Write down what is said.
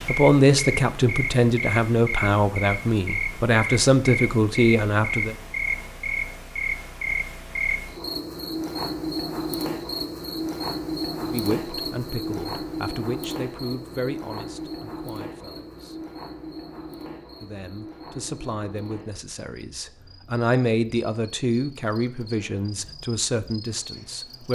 Upon this the captain pretended to have no power without me, but after some difficulty and after the we whipped and pickled, after which they proved very honest and quiet fellows. For them to supply them with necessaries, and I made the other two carry provisions to a certain distance,